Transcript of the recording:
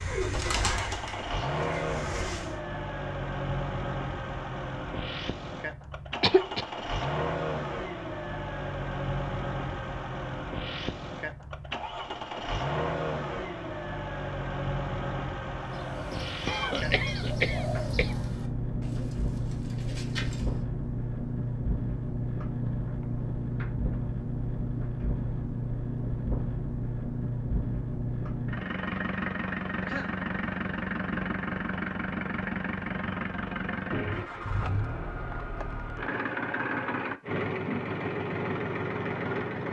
(no speech)